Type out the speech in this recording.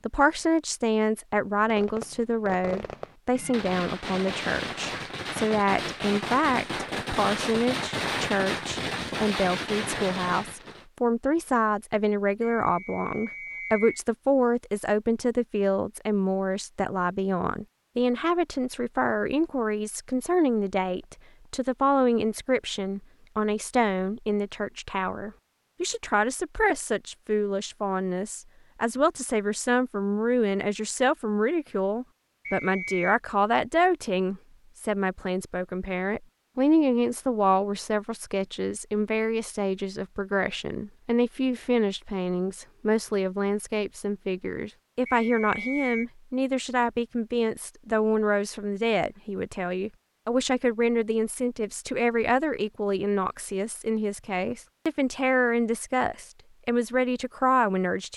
The parsonage stands at right angles to the road, facing down upon the church, so that, in fact, parsonage, church, and belfried schoolhouse form 3 sides of an irregular oblong, of which the 4th is open to the fields and moors that lie beyond. The inhabitants refer inquiries concerning the date to the following inscription on a stone in the church tower. You should try to suppress such foolish fondness, as well to save your son from ruin as yourself from ridicule. But, my dear, I call that doting, said my plain-spoken parent. Leaning against the wall were several sketches in various stages of progression, and a few finished paintings, mostly of landscapes and figures. If I hear not him, neither should I be convinced though one rose from the dead, he would tell you. I wish I could render the incentives to every other equally innoxious in his case, if in terror and disgust, and was ready to cry when urged